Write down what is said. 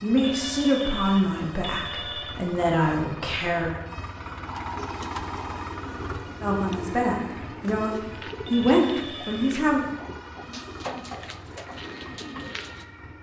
You may sit upon my back, and then I will carry on his back. He went from his house.